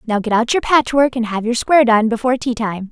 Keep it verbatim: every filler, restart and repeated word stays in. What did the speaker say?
Now get out your patchwork and have your square done before tea time.